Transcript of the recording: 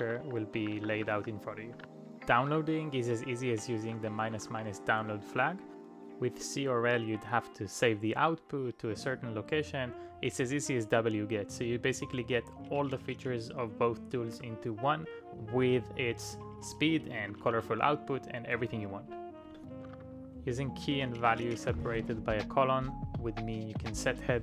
will be laid out in front of you. Downloading is as easy as using the ---- download flag. With CRL you'd have to save the output to a certain location. It's as easy as wget, so you basically get all the features of both tools into one with its speed and colorful output and everything you want. Using key and value separated by a colon, with me you can set head